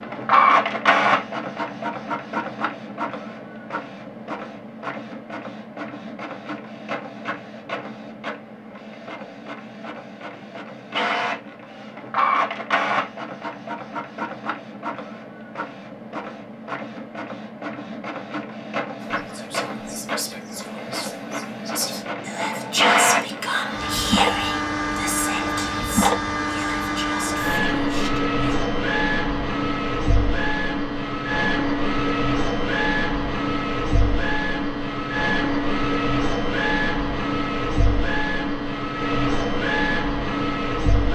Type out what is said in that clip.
(no speech)